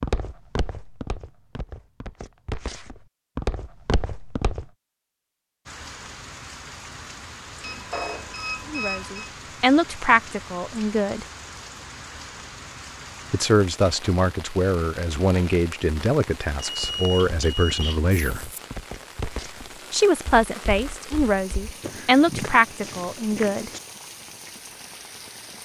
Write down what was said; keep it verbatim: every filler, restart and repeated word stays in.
Rosy, and looked practical and good. It serves thus to mark its wearer as one engaged in delicate tasks or as a person of leisure. She was pleasant-faced and rosy, and looked practical and good.